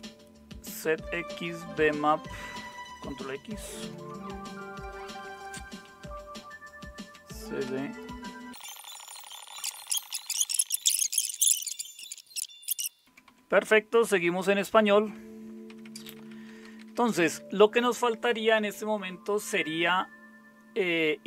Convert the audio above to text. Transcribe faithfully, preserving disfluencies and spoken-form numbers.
set x bmap, control X, cd perfecto, seguimos en español. Entonces lo que nos faltaría en este momento sería eh,